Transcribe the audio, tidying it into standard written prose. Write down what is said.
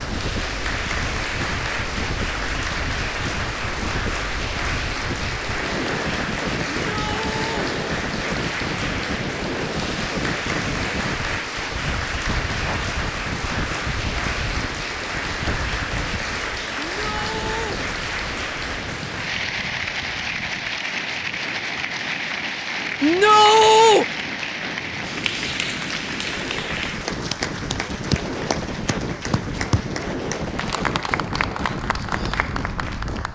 No!